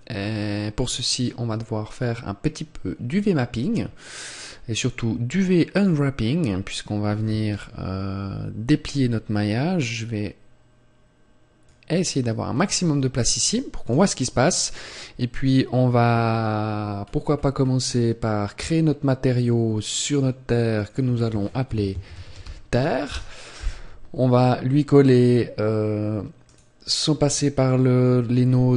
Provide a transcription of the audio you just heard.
Pour ceci, on va devoir faire un petit peu d'UV mapping et surtout d'UV unwrapping, puisqu'on va venir déplier notre maillage. Je vais essayer d'avoir un maximum de place ici pour qu'on voit ce qui se passe. Et puis on va, pourquoi pas, commencer par créer notre matériau sur notre terre que nous allons appeler terre. On va lui coller, sans passer par les nodes,